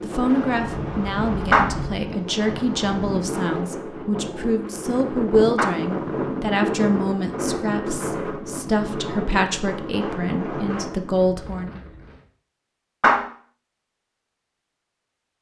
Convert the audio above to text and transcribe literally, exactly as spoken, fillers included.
The phonograph now began to play a jerky jumble of sounds, which proved so bewildering that after a moment Scraps stuffed her patchwork apron into the gold horn.